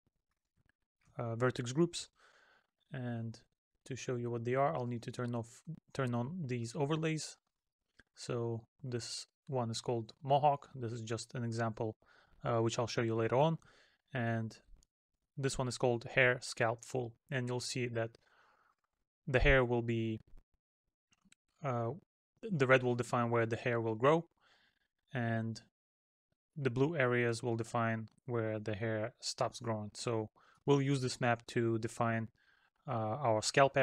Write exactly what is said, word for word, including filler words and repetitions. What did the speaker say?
uh, vertex groups. And to show you what they are, I'll need to turn off, turn on these overlays. So this one is called Mohawk. This is just an example, uh, which I'll show you later on. And this one is called Hair Scalp Full. And you'll see that the hair will be, uh, the red will define where the hair will grow, and the blue areas will define where the hair stops growing. So we'll use this map to define uh, our scalp